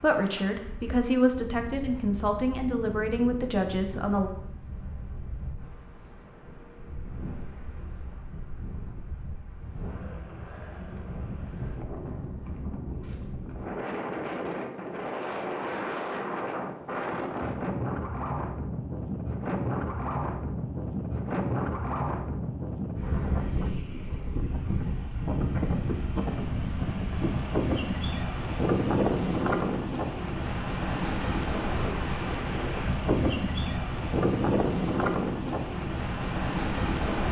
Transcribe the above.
But Richard, because he was detected in consulting and deliberating with the judges on the